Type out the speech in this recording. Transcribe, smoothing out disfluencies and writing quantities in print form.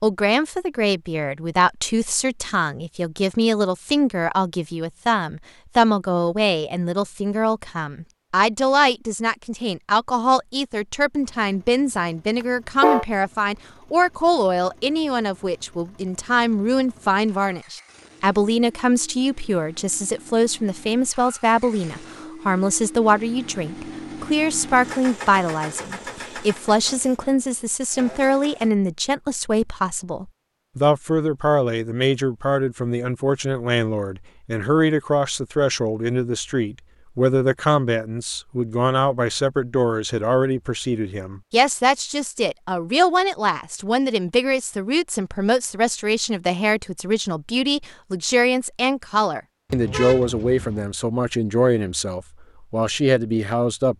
"Oh, Grandfather Graybeard, without tooths or tongue, if you'll give me a little finger, I'll give you a thumb. Thumb'll go away, and little finger'll come." Delight does not contain alcohol, ether, turpentine, benzine, vinegar, common paraffine, or coal oil, any one of which will in time ruin fine varnish. Abilena comes to you pure, just as it flows from the famous wells of Abilena. Harmless as the water you drink, clear, sparkling, vitalizing. It flushes and cleanses the system thoroughly and in the gentlest way possible. Without further parley, the Major parted from the unfortunate landlord and hurried across the threshold into the street, whither the combatants, who had gone out by separate doors, had already preceded him. "Yes, that's just it. A real one at last. One that invigorates the roots and promotes the restoration of the hair to its original beauty, luxuriance, and color." That Joe was away from them so much enjoying himself, while she had to be housed up